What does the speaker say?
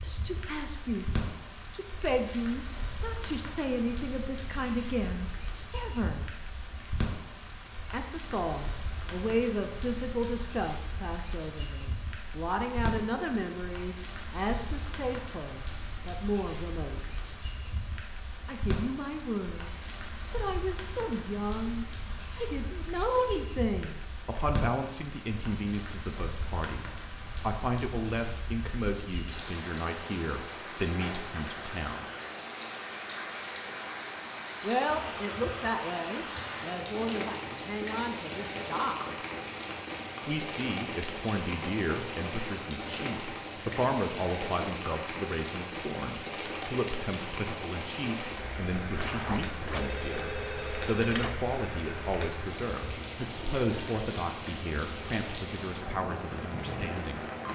just to ask you, to beg you not to say anything of this kind again, ever. At the thought, a wave of physical disgust passed over him, blotting out another memory as distasteful but more remote. I give you my word, but I was so young. I didn't know anything. Upon balancing the inconveniences of both parties, I find it will less incommode you to spend your night here than me to come to town. Well, it looks that way, as long as I can hang on to this job. We see, if corn be dear and butcher's meat cheap, the farmers all apply themselves to the raising of corn, till it becomes plentiful and cheap, and then butcher's meat becomes dear, so that inequality is always preserved. The supposed orthodoxy here cramped the vigorous powers of his understanding.